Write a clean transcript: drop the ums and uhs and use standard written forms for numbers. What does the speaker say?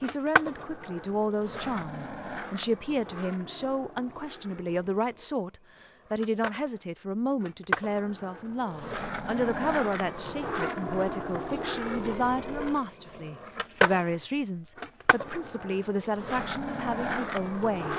He surrendered quickly to all those charms, and she appeared to him so unquestionably of the right sort that he did not hesitate for a moment to declare himself in love. Under the cover of that sacred and poetical fiction, he desired her masterfully, for various reasons, but principally for the satisfaction of having his own way.